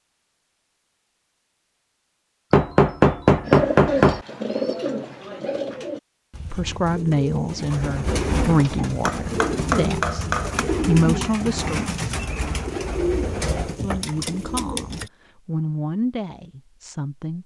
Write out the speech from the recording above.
Prescribed nails in her drinking water. That's emotional distress. Even calm when one day something